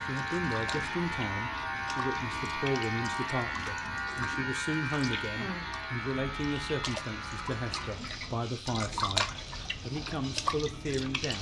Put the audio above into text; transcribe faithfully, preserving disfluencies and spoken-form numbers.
She had been there just in time to witness the poor woman's departure, and she was soon home again and relating the circumstances to Hester by the fireside. But he comes full of fear and doubt.